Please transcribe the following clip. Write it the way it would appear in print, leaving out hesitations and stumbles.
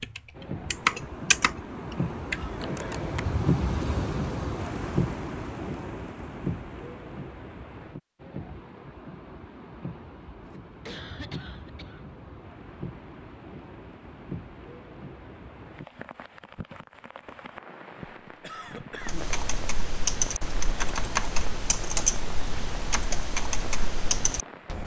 (no speech)